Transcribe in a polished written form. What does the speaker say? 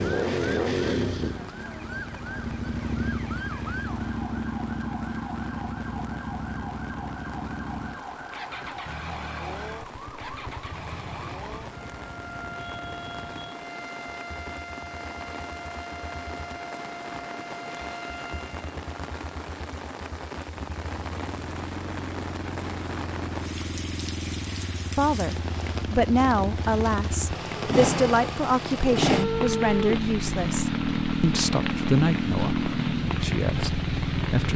Father. But now, alas, this delightful occupation was rendered useless. "Stop for the night, Noah?" she asked, after